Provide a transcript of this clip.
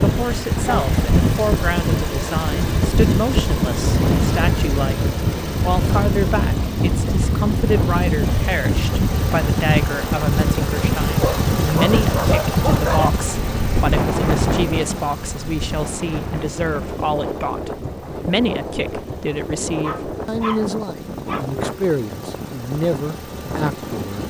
The horse itself, in the foreground of the design, stood motionless and statue-like, while farther back, its discomfited rider perished by the dagger of a Metzengerstein. Many a kick in the box, but it was a mischievous box, as we shall see, and deserved all it got. Many a kick did it receive. Time in his life, an experience, and never afterward